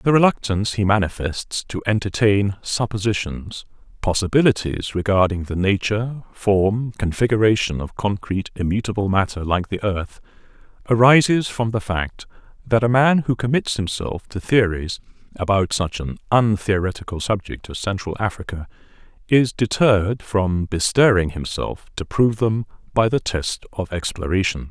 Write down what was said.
The reluctance he manifests to entertain suppositions, possibilities regarding the nature, form, configuration of concrete immutable matter like the earth, arises from the fact that a man who commits himself to theories about such an untheoretical subject as Central Africa is deterred from bestirring himself to prove them by the test of exploration.